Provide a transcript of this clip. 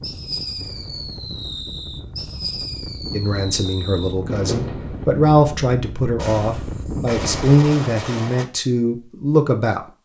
in ransoming her little cousin, but Ralph tried to put her off by explaining that he meant to look about